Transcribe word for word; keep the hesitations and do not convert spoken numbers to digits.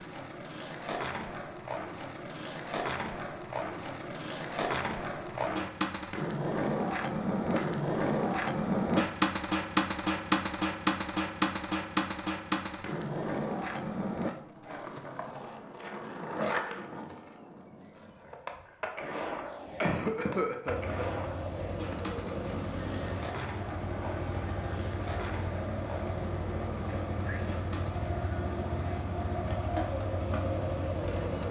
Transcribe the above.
(no speech)